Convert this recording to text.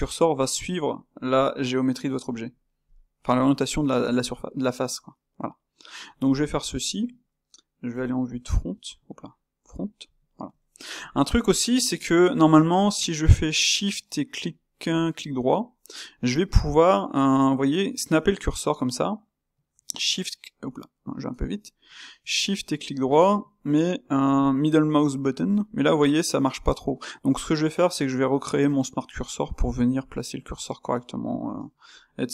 cursor va suivre la géométrie de votre objet. Enfin, l'orientation de la surface, de la face, quoi. Voilà. Donc je vais faire ceci. Je vais aller en vue de front. Hop là. Front. Voilà. Un truc aussi, c'est que normalement, si je fais Shift et clic droit, je vais pouvoir, vous voyez, snapper le cursor comme ça. Shift, hop là, je vais un peu vite. Shift et clic droit, mais un middle mouse button. Mais là, vous voyez, ça marche pas trop. Donc ce que je vais faire, c'est que je vais recréer mon smart cursor pour venir placer le cursor correctement, etc.